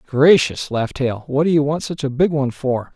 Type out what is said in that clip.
Gracious, laughed Hale. What do you want such a big one for?